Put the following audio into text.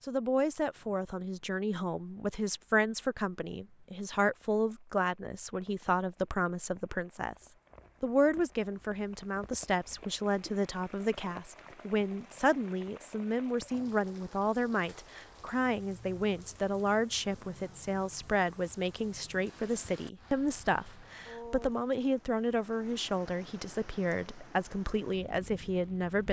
So the boy set forth on his journey home, with his friends for company, his heart full of gladness when he thought of the promise of the princess. The word was given for him to mount the steps which led to the top of the cask, when, suddenly, some men were seen running with all their might, crying as they went that a large ship with its sails spread was making straight for the city. He gave him the stuff, but the moment he had thrown it over his shoulder he disappeared as completely as if he had never been